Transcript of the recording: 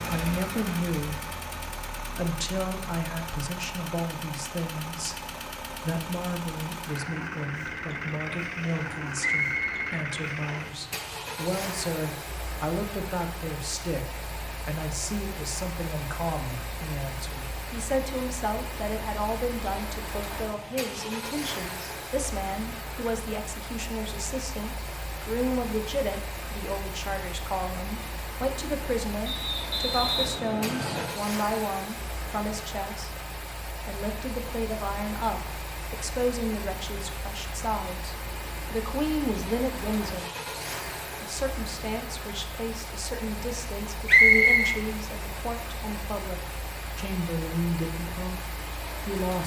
I never knew until I had possession of all these things that Margaret was Maitland of Margaret Milkinston, answered Myers. Well, sir, I looked at that there stick, and I see it was something uncommon, he answered. He said to himself that it had all been done to fulfill his intentions. This man, who was the executioner's assistant, groom of the gibbet, the old charters call him, went to the prisoner, took off the stones, one by one, from his chest, and lifted the plate of iron up, exposing the wretch's crushed sides. The Queen was then at Windsor, a circumstance which placed a certain distance between the intrigues of the court and the public. Chamberlain didn't know. He lost